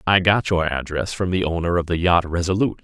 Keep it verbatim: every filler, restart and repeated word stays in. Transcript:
I got your address from the owner of the yacht Resolute.